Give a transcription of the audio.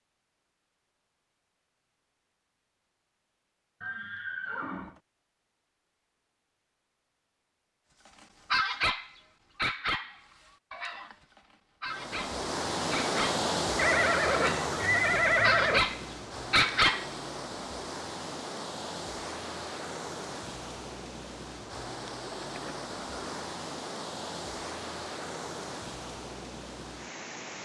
(no speech)